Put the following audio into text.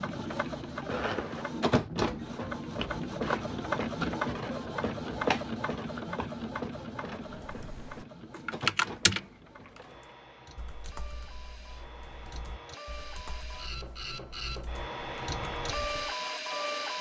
(no speech)